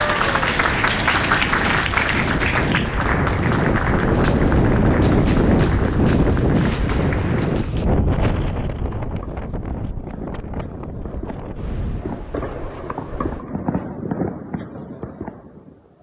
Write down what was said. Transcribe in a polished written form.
(no speech)